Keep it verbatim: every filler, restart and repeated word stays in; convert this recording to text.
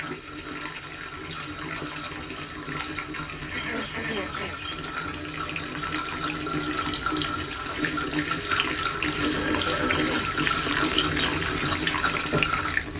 Mhm, mhm, mhm.